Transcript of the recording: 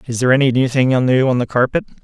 Is there anything new on the carpet?